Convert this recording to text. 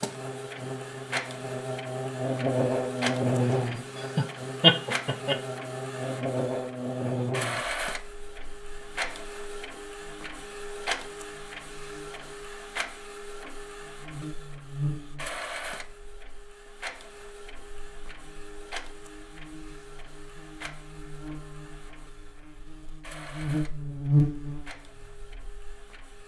(no speech)